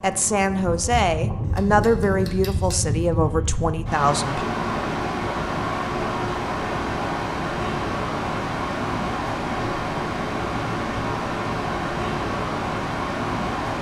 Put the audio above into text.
At San Jose, another very beautiful city of over 20,000 people.